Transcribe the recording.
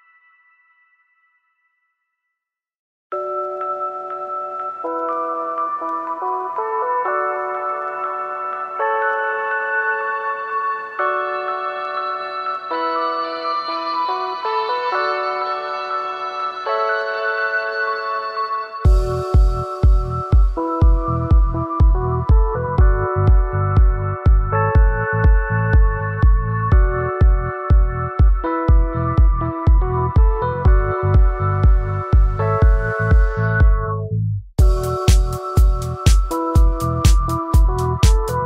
(no speech)